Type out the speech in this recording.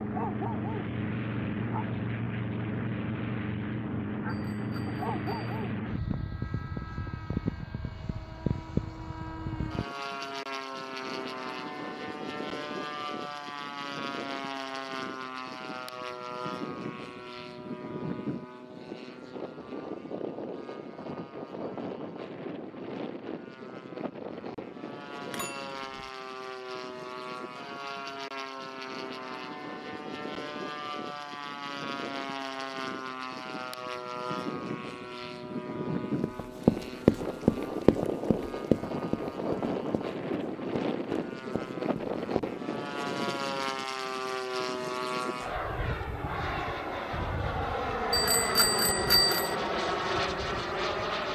(no speech)